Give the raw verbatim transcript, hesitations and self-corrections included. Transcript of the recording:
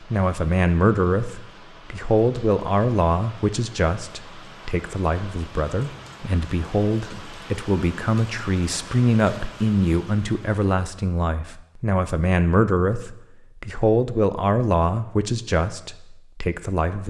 Now if a man murdereth, behold, will our law, which is just, take the life of his brother? And behold, it will become a tree springing up in you unto everlasting life. Now if a man murdereth, behold, will our law, which is just, take the life of his